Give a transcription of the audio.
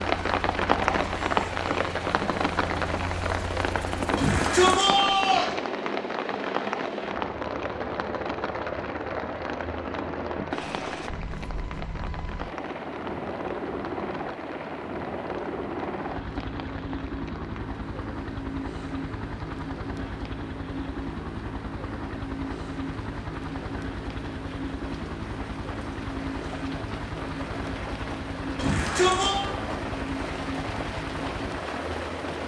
(no speech)